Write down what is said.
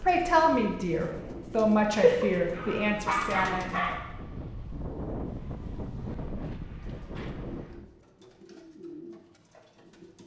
Pray tell me, dear, though much I fear, the answer sad I know.